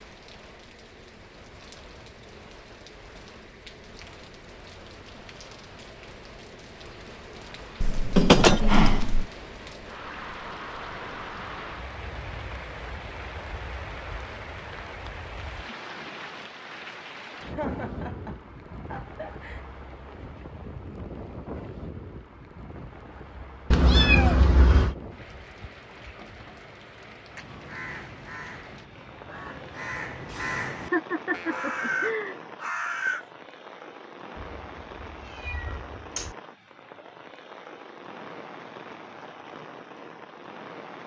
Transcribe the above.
(no speech)